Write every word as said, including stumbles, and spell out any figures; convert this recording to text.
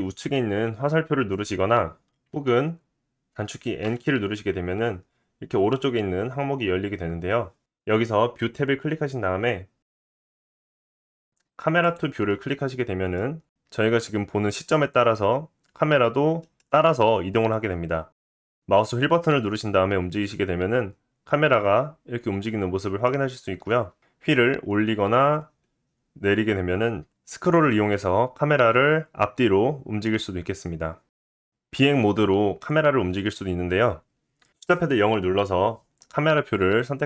우측에 있는 화살표를 누르시거나 혹은 단축키 N키를 누르시게 되면은 이렇게 오른쪽에 있는 항목이 열리게 되는데요. 여기서 뷰 탭을 클릭하신 다음에 카메라 투 뷰를 클릭하시게 되면은 저희가 지금 보는 시점에 따라서 카메라도 따라서 이동을 하게 됩니다. 마우스 휠 버튼을 누르신 다음에 움직이시게 되면은 카메라가 이렇게 움직이는 모습을 확인하실 수 있고요. 휠을 올리거나 내리게 되면은 스크롤을 이용해서 카메라를 앞뒤로 움직일 수도 있겠습니다. 비행 모드로 카메라를 움직일 수도 있는데요. 숫자 패드 영을 눌러서 카메라 뷰를 선택